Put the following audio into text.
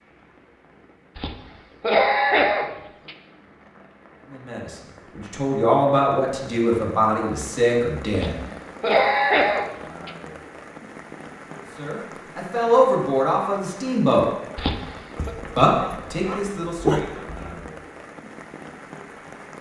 Medicine, which told you all about what to do if a body was sick or dead. Sir, I fell overboard off on the steamboat. But take this little string.